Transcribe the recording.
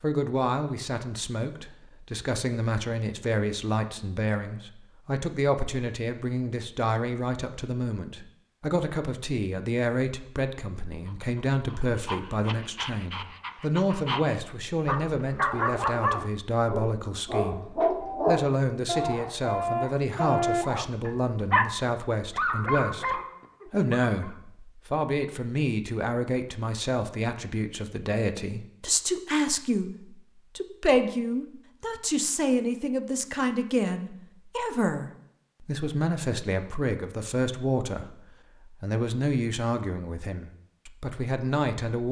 For a good while we sat and smoked, discussing the matter in its various lights and bearings. I took the opportunity of bringing this diary right up to the moment. I got a cup of tea at the Aerated Bread Company and came down to Purfleet by the next train. The North and West were surely never meant to be left out of his diabolical scheme, let alone the city itself and the very heart of fashionable London in the south-west and west. Oh no! Far be it from me to arrogate to myself the attributes of the deity. Just to ask you, to beg you, not to say anything of this kind again, ever. This was manifestly a prig of the first water, and there was no use arguing with him. But we had night and a